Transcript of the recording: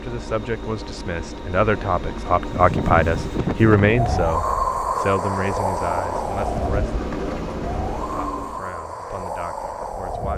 After the subject was dismissed and other topics occupied us, he remained so, seldom raising his eyes unless the rest of the frown upon the doctor or his wife.